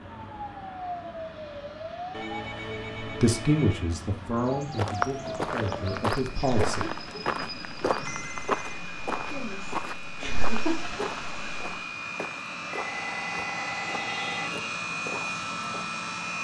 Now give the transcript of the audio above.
distinguishes the firm and judicious character of his policy.